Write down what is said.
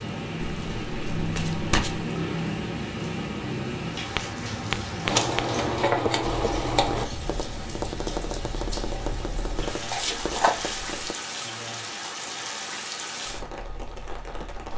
(no speech)